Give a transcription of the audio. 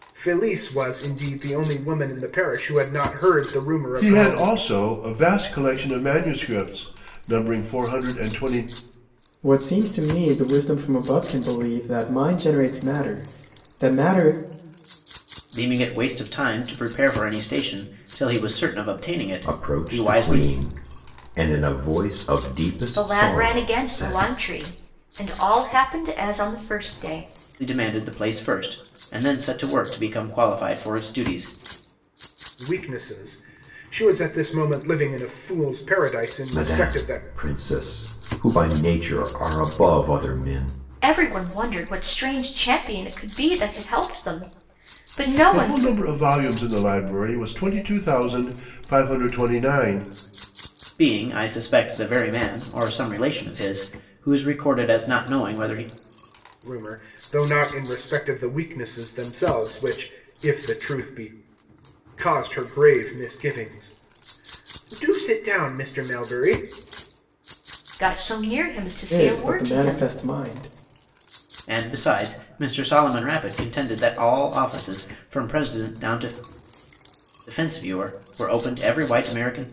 Felice was, indeed, the only woman in the parish who had not heard the rumor of He had also a vast collection of manuscripts, numbering 420. What seems to me the wisdom from above can believe that mind generates matter, that matter... Deeming it waste of time to prepare for any station, till he was certain of obtaining it, approached the queen, and in a voice of deepest sorrow, the lad ran against the lime tree, and all happened as on the first day. He demanded the place first, and then set to work to become qualified for its duties. Weaknesses. She was at this moment living in a fool's paradise in respect of that princess, who by nature are above other men. Everyone wondered what strange champion it could be that had helped them. But no one... The full number of volumes in the library was 22,529. Being, I suspect, the very man, or some relation of his, who is recorded as not knowing whether he... Rumor, though not in respect of the weaknesses themselves, which, if the truth be, caused her grave misgivings. Do sit down, Mr. Melbury. Got so near him as to say a word to him. Manifest mind. And besides, Mr. Solomon Rapid contended that all offices, from president down to defense viewer, were open to every white American.